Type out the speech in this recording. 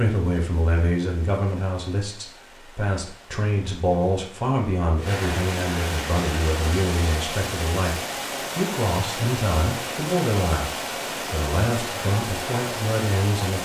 Straight away from levies and Government House lists past trades balls, far beyond everything and in front of you of a new and respectable life, you cross in time the borderline. The last drop of white blood ends in a